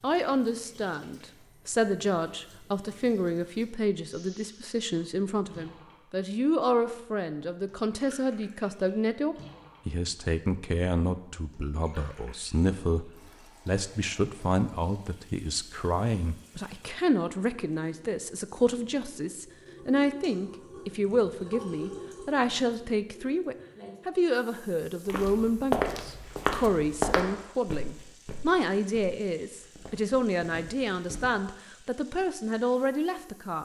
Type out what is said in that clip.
"I understand," said the judge, after fingering a few pages of the dispositions in front of him, "that you are a friend of the Contessa di Castagneto?" He has taken care not to blubber or sniffle, lest we should find out that he is crying. "But I cannot recognize this as a court of justice, and I think, if you will forgive me, that I shall take 3 witnesses. Have you ever heard of the Roman bankers, Corys and Quadling? My idea is, it is only an idea, understand, that the person had already left the car.